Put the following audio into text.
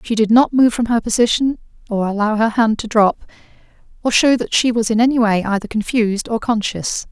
She did not move from her position, or allow her hand to drop, or show that she was in any way either confused or conscious.